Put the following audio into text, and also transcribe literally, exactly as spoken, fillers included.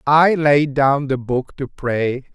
I laid down the book to pray